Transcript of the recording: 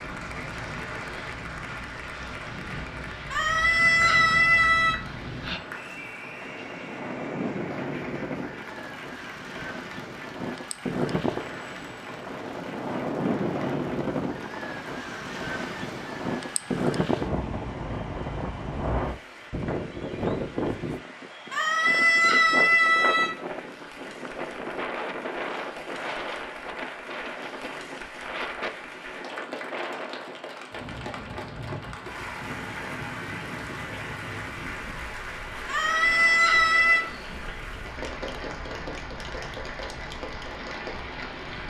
(no speech)